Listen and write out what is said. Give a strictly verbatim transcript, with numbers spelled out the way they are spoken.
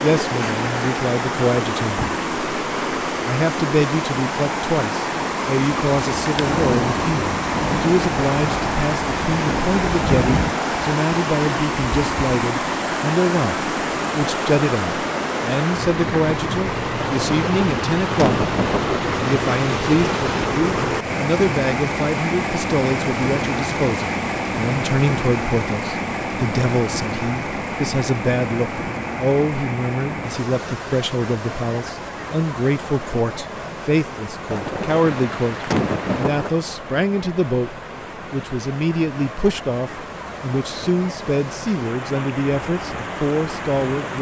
"Yes, madam," replied the coadjutor. "I have to beg you to reflect twice, ere you cause a civil war in the kingdom. He was obliged to pass between the point of the jetty, surmounted by a beacon just lighted, and a rock which jutted out." "And," said the coadjutor, "this evening at ten o'clock, and if I am pleased with the proof, another bag of five hundred pistoles will be at your disposal." Then turning toward Porthos, "The devil!" said he, "this has a bad look. Oh," he murmured, as he left the threshold of the palace, "ungrateful court, faithless court, cowardly court!" And Athos sprang into the boat, which was immediately pushed off, and which soon sped seawards under the efforts of four stalwart,